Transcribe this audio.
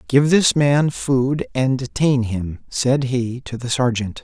"Give this man food and detain him," said he to the sergeant.